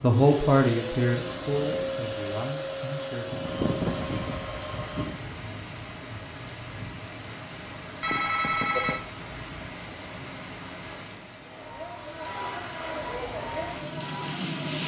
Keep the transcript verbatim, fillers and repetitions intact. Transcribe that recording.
The whole party appeared full of life and cheerfulness.